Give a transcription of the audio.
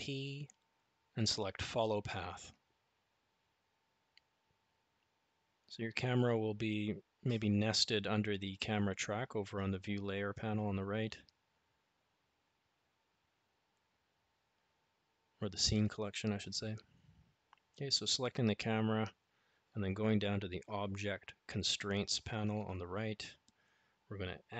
P and select Follow Path. So your camera will be maybe nested under the camera track over on the View Layer panel on the right, or the Scene Collection, I should say. Okay, so selecting the camera and then going down to the Object Constraints panel on the right, we're going to